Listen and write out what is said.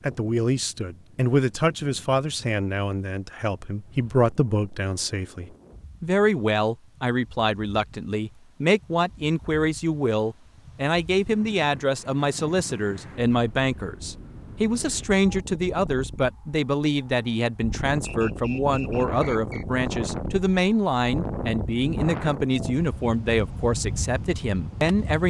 At the wheel he stood, and with a touch of his father's hand now and then to help him, he brought the boat down safely. "Very well," I replied reluctantly. "Make what inquiries you will," and I gave him the address of my solicitors and my bankers. He was a stranger to the others, but they believed that he had been transferred from one or other of the branches to the main line, and being in the company's uniform, they of course accepted him. Then every